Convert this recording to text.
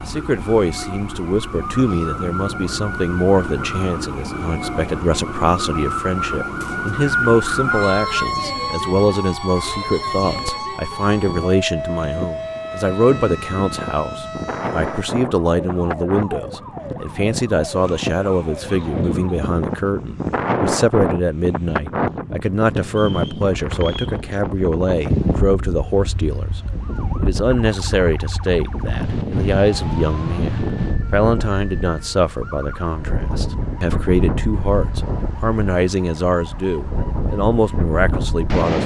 A secret voice seems to whisper to me that there must be something more than chance in this unexpected reciprocity of friendship. In his most simple actions, as well as in his most secret thoughts, I find a relation to my own. As I rode by the Count's house, I perceived a light in one of the windows, and fancied I saw the shadow of his figure moving behind the curtain. We separated at midnight. I could not defer my pleasure, so I took a cabriolet and drove to the horse dealer's. It is unnecessary to state that, in the eyes of the young man, Valentine did not suffer by the contrast. I have created two hearts, harmonizing as ours do, and almost miraculously brought us